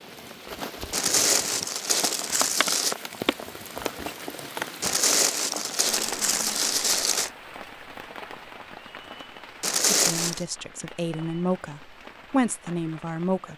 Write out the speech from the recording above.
The districts of Aden and Mocha, whence the name of our Mocha